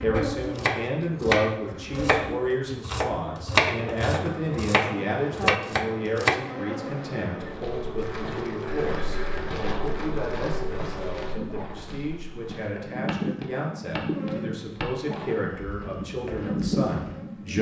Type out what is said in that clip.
They were soon hand in glove with chiefs, warriors, and squaws, and as with Indians, the adage that familiarity breeds contempt holds with peculiar force. They quickly divested themselves of the prestige which had attached at the outset to their supposed character of children of the sun.